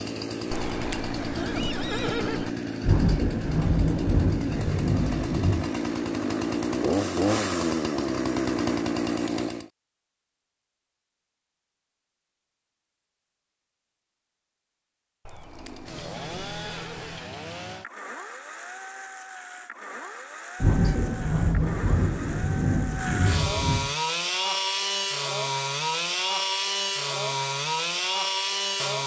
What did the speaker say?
(no speech)